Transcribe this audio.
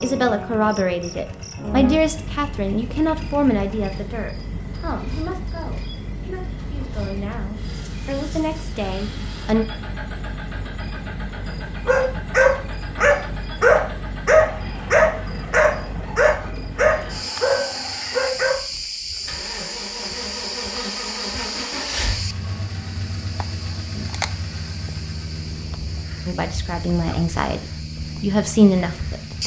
Isabella corroborated it. My dearest Catherine, you cannot form an idea of the dirt. Come, you must go. You cannot refuse going now. Early the next day, by describing my anxiety. You have seen enough of it.